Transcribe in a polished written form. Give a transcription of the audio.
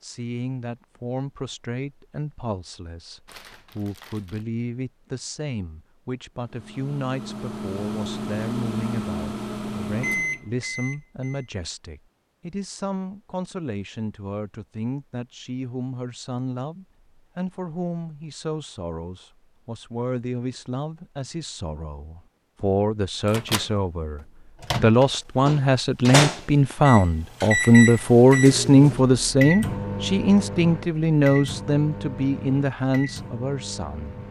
seeing that form prostrate and pulseless. Who could believe it the same, which but a few nights before was there moving about, erect, lissom, and majestic? It is some consolation to her to think that she whom her son loved, and for whom he so sorrows, was worthy of his love as his sorrow. For the search is over. The lost one has at length been found. Often before listening for the same, she instinctively knows them to be in the hands of her son.